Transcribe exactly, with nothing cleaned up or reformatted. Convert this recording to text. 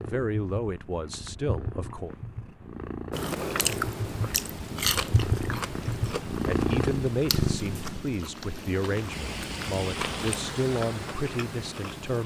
Very low it was still, of course. And even the mate seemed pleased with the arrangement. Smollett was still on pretty distant terms.